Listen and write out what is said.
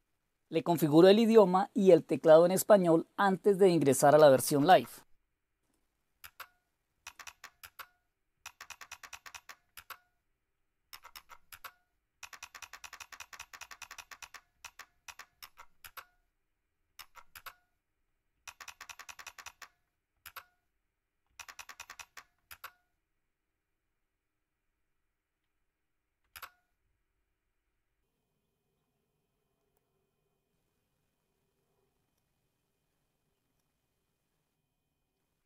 Le configuro el idioma y el teclado en español antes de ingresar a la versión live.